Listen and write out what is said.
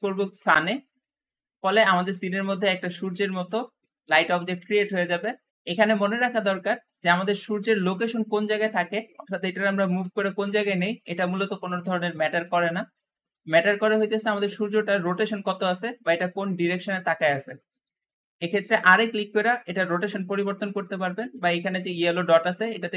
করব সানে, ফলে আমাদের সিনের মধ্যে একটা সূর্যের মতো লাইট অবজেক্ট ক্রিয়েট হয়ে যাবে। এখানে মনে রাখা দরকার যে আমাদের সূর্যের লোকেশন কোন জায়গায় থাকে, অর্থাৎ এটা আমরা মুভ করে কোন জায়গায় নেই, এটা মূলত কোনো ধরনের ম্যাটার করে না। ম্যাটার করে হইতেছে আমাদের সূর্যটার রোটেশন কত আছে বা এটা কোন ডিরেকশনে তাকায় আছে। এক্ষেত্রে আরে ক্লিক করে এটা রোটেশন পরিবর্তন করতে পারবেন, বা এখানে যে ইয়েলো ডট আছে এটাতে